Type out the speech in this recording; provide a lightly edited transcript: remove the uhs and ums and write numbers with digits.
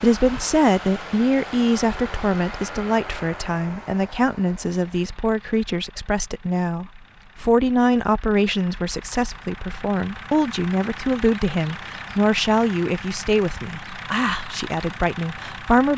It has been said that near ease after torment is delight for a time, and the countenances of these poor creatures expressed it now. 49 operations were successfully performed. I told you never to allude to him, nor shall you if you stay with me. Ah," she added, brightening, "Farmer